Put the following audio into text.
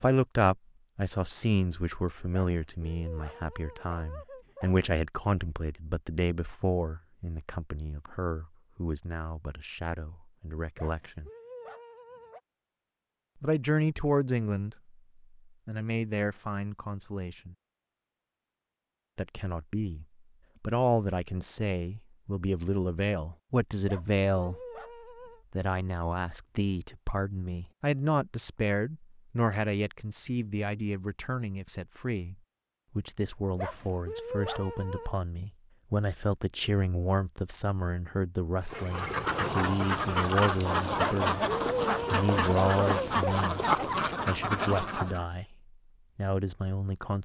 If I looked up, I saw scenes which were familiar to me in my happier time, and which I had contemplated but the day before in the company of her who was now but a shadow and a recollection. But I journeyed towards England, and I may there find consolation. That cannot be. But all that I can say will be of little avail. What does it avail that I now ask thee to pardon me? I had not despaired, nor had I yet conceived the idea of returning if set free, which this world affords first opened upon me, when I felt the cheering warmth of summer and heard the rustling of the leaves and the warbling of the birds, and these were all to me. I should have wept to die. Now it is my only consolation